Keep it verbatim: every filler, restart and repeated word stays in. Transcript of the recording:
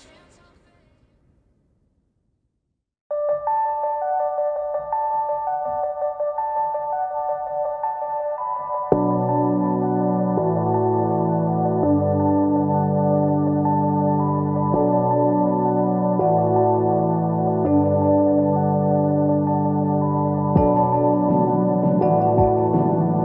(no speech)